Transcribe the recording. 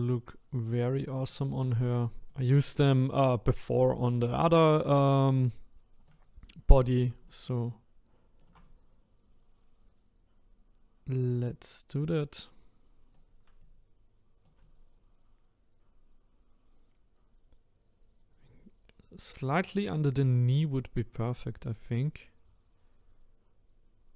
look very awesome on her. I used them before on the other body, so let's do that. Slightly under the knee would be perfect, I think.